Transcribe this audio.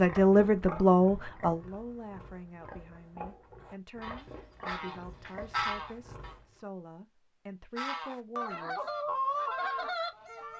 I delivered the blow, a low laugh rang out behind me, and turning, I beheld Tarshish, Sola, and 3 or 4 warriors